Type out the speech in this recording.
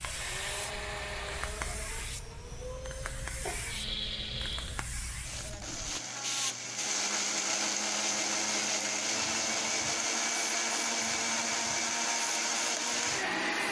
(no speech)